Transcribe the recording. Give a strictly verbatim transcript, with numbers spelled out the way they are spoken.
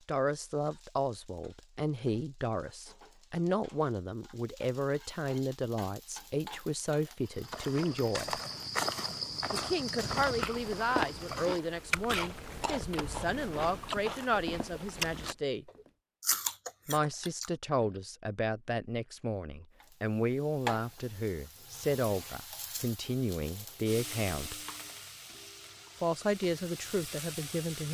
Doris loved Oswald, and he Doris, and not one of them would ever attain the delights each was so fitted to enjoy. The king could hardly believe his eyes when early the next morning his new son-in-law craved an audience of his majesty. My sister told us about that next morning, and we all laughed at her, said Olga, continuing the account. False ideas of the truth that have been given to him